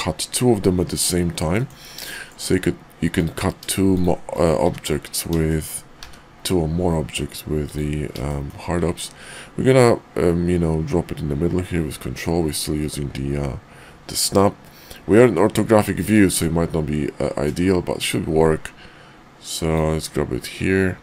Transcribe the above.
cut two of them at the same time. So you can cut two objects with two or more objects with the hard ups. We're gonna you know, drop it in the middle here with control. We're still using the snap. We are in orthographic view, so it might not be ideal, but should work. So let's grab it here.